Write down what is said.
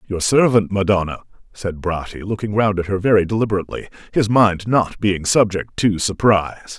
"Your servant, Madonna," said Bratti, looking round at her very deliberately, his mind not being subject to surprise.